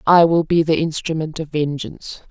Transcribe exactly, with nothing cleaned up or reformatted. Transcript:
I will be the instrument of vengeance.